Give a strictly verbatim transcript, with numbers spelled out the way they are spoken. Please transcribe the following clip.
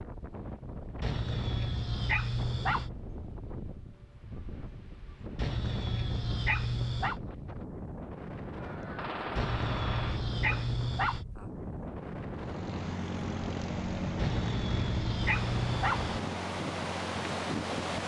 (no speech)